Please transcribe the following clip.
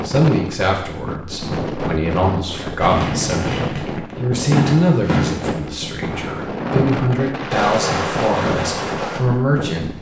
Some weeks afterwards, when he had almost forgotten the sentiment, he received another visit from the stranger. 200,000 florins from a merchant